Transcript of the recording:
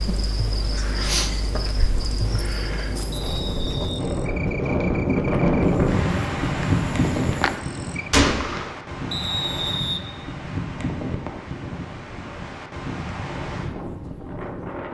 (no speech)